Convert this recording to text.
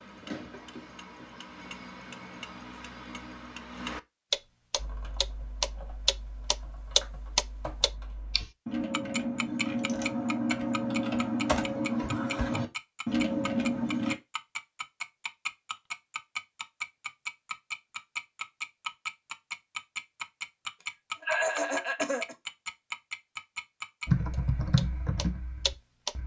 (no speech)